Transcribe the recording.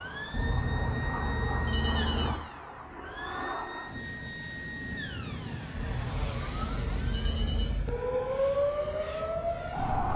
(no speech)